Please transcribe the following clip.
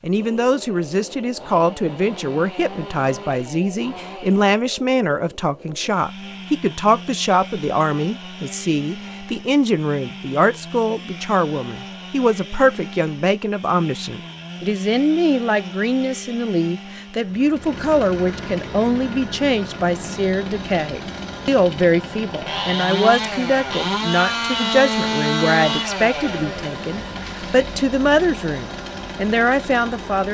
and even those who resisted his call to adventure were hypnotized by his easy and lavish manner of talking shop. He could talk the shop of the army, the sea, the engine room, the art school, the charwoman. He was a perfect young Bacon of omniscience. It is in me like greenness in the leaf, that beautiful color which can only be changed by seared decay. Still very feeble, and I was conducted, not to the judgment room where I had expected to be taken, but to the mother's room, and there I found the father